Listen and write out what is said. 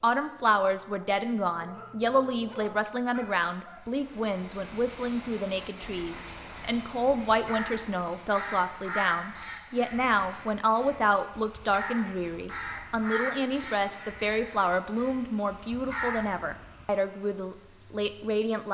Autumn flowers were dead and gone, yellow leaves lay rustling on the ground, bleak winds went whistling through the naked trees, and cold white winter snow fell softly down. Yet now, when all without looked dark and dreary, on little Annie's breast the fairy flower bloomed more beautiful than ever. Brighter grew the radiant light.